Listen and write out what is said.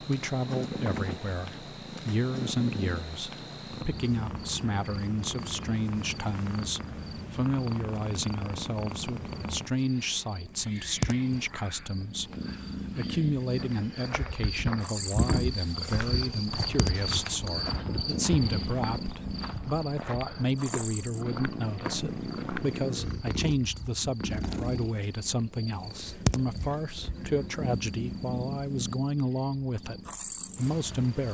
We traveled everywhere, years and years, picking out smatterings of strange tongues, familiarizing ourselves with strange sights and strange customs, accumulating an education of a wide and varied and curious sort. It seemed abrupt, but I thought maybe the reader wouldn't notice it, because I changed the subject right away to something else, from a farce to a tragedy while I was going along with it. The most embarrassing